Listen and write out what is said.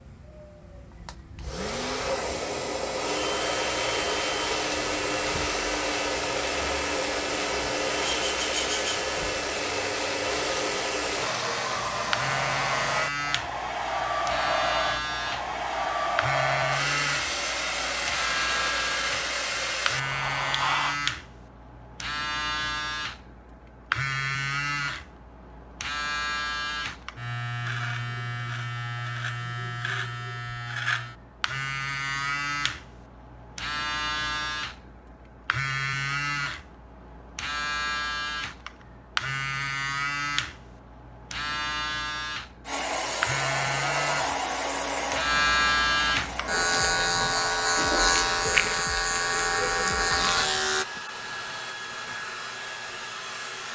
(no speech)